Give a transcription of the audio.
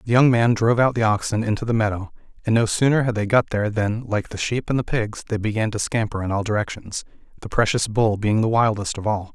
The young man drove out the oxen into the meadow, and no sooner had they got there than, like the sheep and the pigs, they began to scamper in all directions, the precious bull being the wildest of all.